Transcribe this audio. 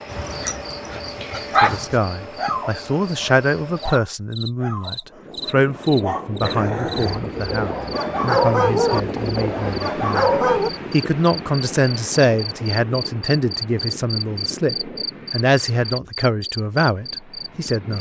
In the sky, I saw the shadow of a person in the moonlight, thrown forward from behind the corner of the house, and hung his head and made no reply. He could not condescend to say that he had not intended to give his son-in-law the slip, and as he had not the courage to avow it, he said nothing.